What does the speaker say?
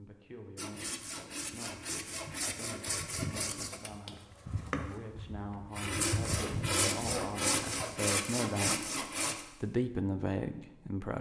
peculiar smell, which now there's no doubt to deepen the vague impression.